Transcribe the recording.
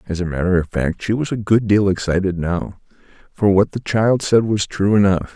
As a matter of fact, she was a good deal excited now, for what the child said was true enough.